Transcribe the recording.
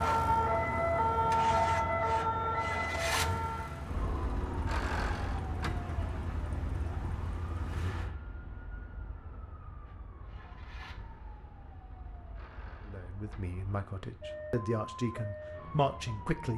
With me in my cottage, said the Archdeacon, marching quickly